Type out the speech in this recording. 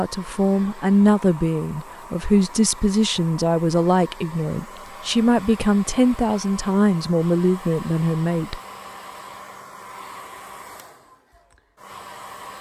to form another being of whose dispositions I was alike ignorant. She might become 10,000 times more malignant than her mate.